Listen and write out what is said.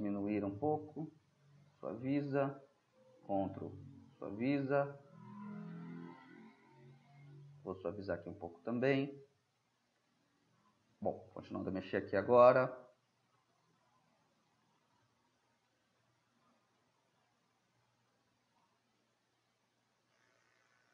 Diminuir um pouco, suaviza, Ctrl, suaviza. Vou suavizar aqui um pouco também. Bom, continuando a mexer aqui agora.